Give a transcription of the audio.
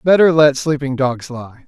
Better let sleeping dogs lie.